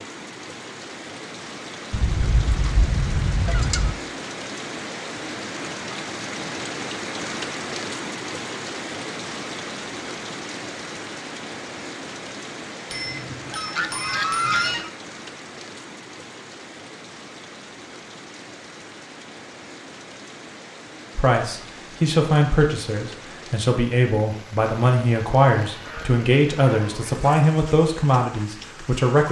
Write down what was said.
Price. He shall find purchasers, and shall be able, by the money he acquires, to engage others to supply him with those commodities which are requisite